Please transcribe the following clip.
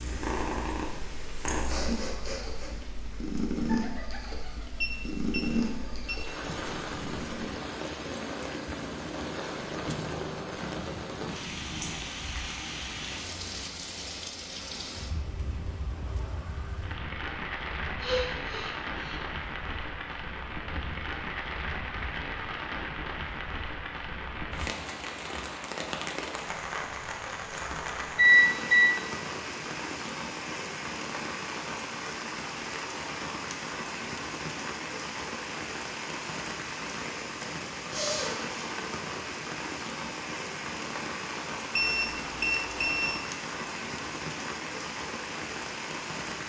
(no speech)